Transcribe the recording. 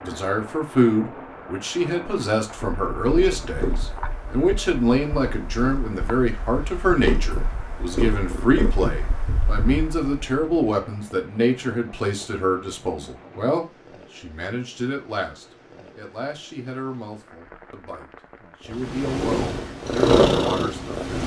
desire for food, which she had possessed from her earliest days, and which had lain like a germ in the very heart of her nature, was given free play by means of the terrible weapons that nature had placed at her disposal. Well, she managed it at last. At last she had her mouthful to bite. She would be alone. There were waters of the